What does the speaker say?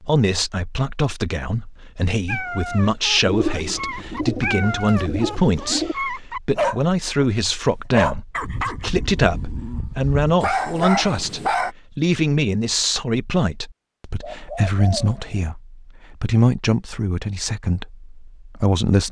On this I plucked off the gown, and he, with much show of haste, did begin to undo his points. But when I threw his frock down, he clipped it up, and ran off all untrussed, leaving me in this sorry plight. But Everin's not here, but he might jump through at any second. I wasn't listening.